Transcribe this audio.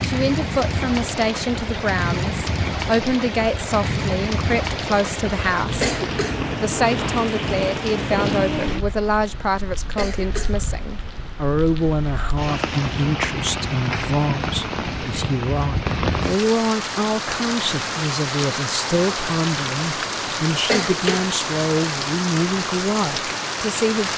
She went afoot from the station to the grounds, opened the gate softly and crept close to the house. The safe Tom declared he had found open, with a large part of its contents missing. A ruble and a half in interest in advance, is he right? Alright, I'll close it, Elizabeth, still pondering, and she began slowly moving away. To see his